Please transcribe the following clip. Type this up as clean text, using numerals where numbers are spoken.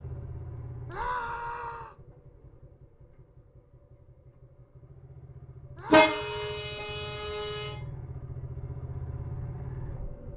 (no speech)